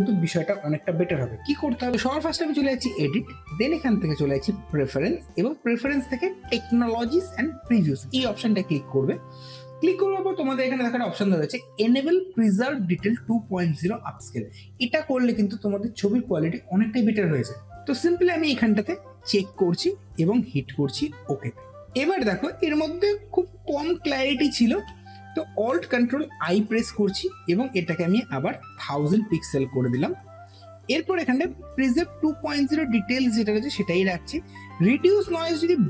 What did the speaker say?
কিন্তু বিষয়টা অনেকটা বেটার হবে। কি করতে হবে, সবার ফার্স্ট আমি চলে যাচ্ছি এডিট, দেন এখান থেকে চলে যাচ্ছি প্রেফারেন্স, এবং প্রেফারেন্স থেকে টেকনোলজিস অ্যান্ড প্রিভিউস এই অপশনটা ক্লিক করবে। ক্লিক করার পর তোমাদের এখানে একটা অপশন রয়েছে এনেবল প্রিজার্ভ ডিটেল 2.0 আপস্কেল। এটা করলে কিন্তু তোমাদের ছবির কোয়ালিটি অনেকটাই বেটার হয়েছে। তো সিম্পলি আমি এখানটাতে চেক করছি এবং হিট করছি ওকে। এবার দেখো এর মধ্যে খুব কম ক্ল্যারিটি ছিল, তো অল্ট কন্ট্রোল আই প্রেস করছি এবং এটাকে আমি আবার 1000 পিক্সেল করে দিলাম। এরপর এখানে প্রিজার্ভ 2.0 ডিটেলস যেটা রয়েছে সেটাই রাখছি। রিডিউস নয়েজ যদি